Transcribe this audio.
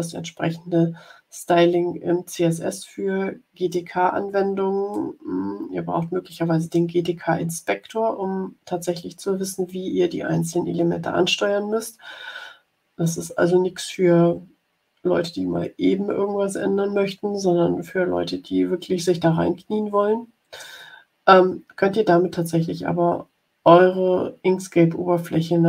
das entsprechende Styling im CSS für GTK-Anwendungen. Ihr braucht möglicherweise den GTK-Inspektor, um tatsächlich zu wissen, wie ihr die einzelnen Elemente ansteuern müsst. Das ist also nichts für Leute, die mal eben irgendwas ändern möchten, sondern für Leute, die wirklich sich da reinknien wollen. Könnt ihr damit tatsächlich aber eure Inkscape-Oberfläche